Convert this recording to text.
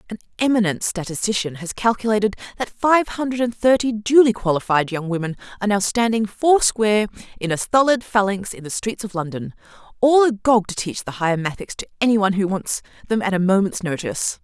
An eminent statistician has calculated that 530 duly qualified young women are now standing foursquare in a solid phalanx in the streets of London, all agog to teach the higher mathematics to anyone who wants them at a moment's notice.